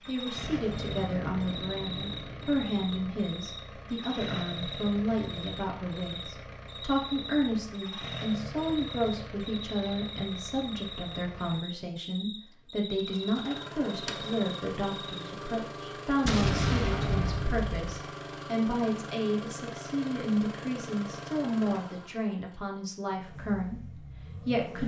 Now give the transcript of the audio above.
They were seated together on the veranda, her hand in his, the other arm thrown lightly about her waist, talking earnestly and so engrossed with each other and the subject of their conversation that they did not at first observe the doctor's approach, found one suited to his purpose, and by its aid succeeded in decreasing still more the drain upon his life current, yet could